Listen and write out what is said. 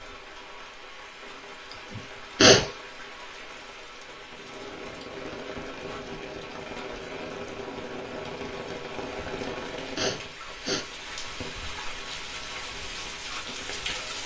(no speech)